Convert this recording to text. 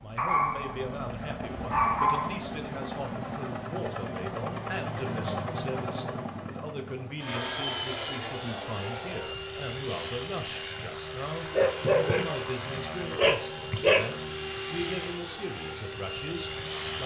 My home may be an unhappy one, but at least it has hot and cold water laid on, and domestic service, and other conveniences which we shouldn't find here. Am rather rushed just now, but in my business we're accustomed to that. We live in a series of rushes,